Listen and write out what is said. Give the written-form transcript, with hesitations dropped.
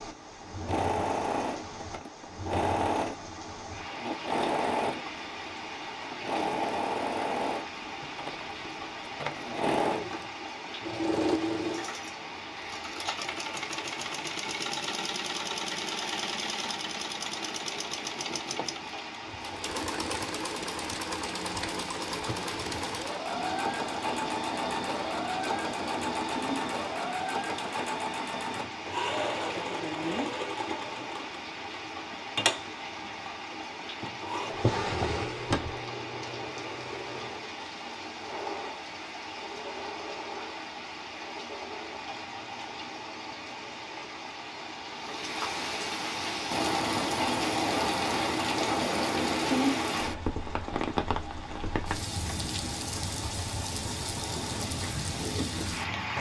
(no speech)